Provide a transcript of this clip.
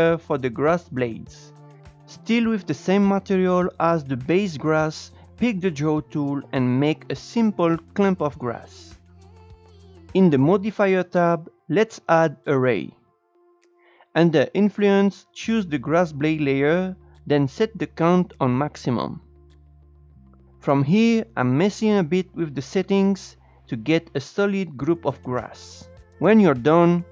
for the grass blades. Still with the same material as the base grass, pick the draw tool and make a simple clump of grass. In the Modifier tab, let's add Array. Under Influence, choose the grass blade layer, then set the count on maximum. From here, I'm messing a bit with the settings to get a solid group of grass. When you're done,